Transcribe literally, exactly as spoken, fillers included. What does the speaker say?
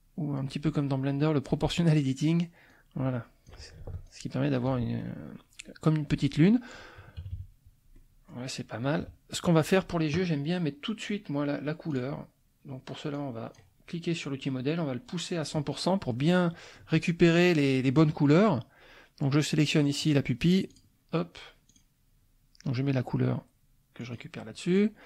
ou un petit peu comme dans Blender, le proportional editing, voilà, ce qui permet d'avoir une, comme une petite lune. Ouais, c'est pas mal. Ce qu'on va faire pour les jeux, j'aime bien mettre tout de suite moi la, la couleur. Donc pour cela, on va cliquer sur l'outil modèle, on va le pousser à cent pour cent pour bien récupérer les, les bonnes couleurs. Donc je sélectionne ici la pupille, hop, donc je mets la couleur que je récupère là-dessus.